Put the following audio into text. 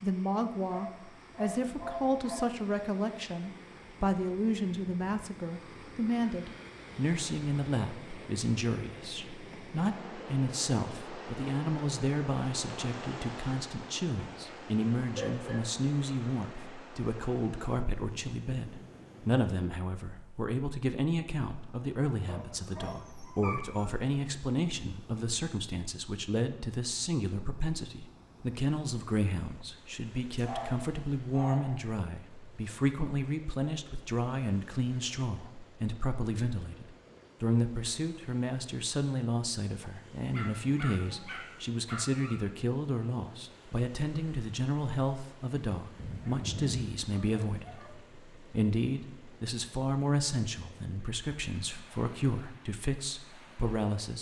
The Magua, as if recalled to such a recollection by the allusion to the massacre, demanded, "Nursing in the lap is injurious, not in itself, but the animal is thereby subjected to constant chills in emerging from a snoozy warmth to a cold carpet or chilly bed." None of them, however, were able to give any account of the early habits of the dog, or to offer any explanation of the circumstances which led to this singular propensity. The kennels of greyhounds should be kept comfortably warm and dry, be frequently replenished with dry and clean straw, and properly ventilated. During the pursuit, her master suddenly lost sight of her, and in a few days she was considered either killed or lost. By attending to the general health of a dog, much disease may be avoided. Indeed, this is far more essential than prescriptions for a cure to fits, paralysis,